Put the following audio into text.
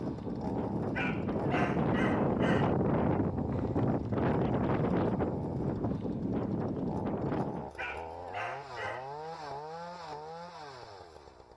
(no speech)